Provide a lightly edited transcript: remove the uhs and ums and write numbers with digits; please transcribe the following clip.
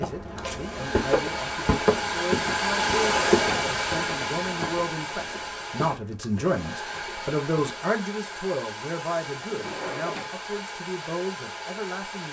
Is it having an idle occupation, or is it an idea that the child spent in roaming the world in quest, not of its enjoyments, but of those arduous toils whereby the good mount upwards to the abodes of everlasting